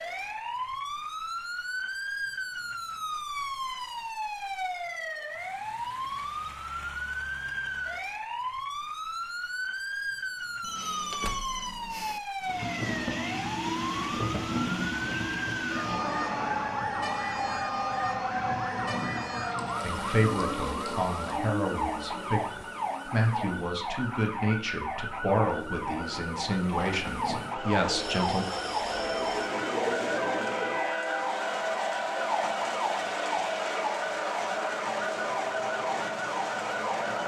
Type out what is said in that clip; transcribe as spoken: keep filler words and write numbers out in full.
Favorable on the heroine's figure, Matthew was too good-natured to quarrel with these insinuations. Yes, gentle.